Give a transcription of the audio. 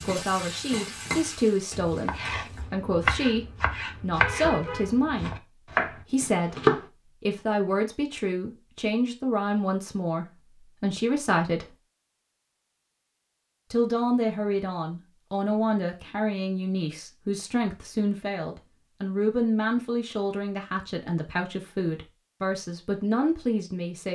Quoth Al-Rashid, "This too is stolen." And quoth she, "Not so, 'tis mine." He said, "If thy words be true, change the rhyme once more." And she recited. Till dawn they hurried on, Onawandah carrying Eunice, whose strength soon failed, and Reuben manfully shouldering the hatchet and the pouch of food. Verses, but none pleased me, save